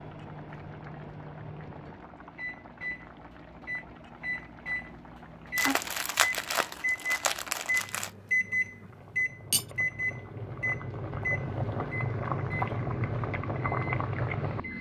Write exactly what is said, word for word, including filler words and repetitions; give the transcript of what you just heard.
(no speech)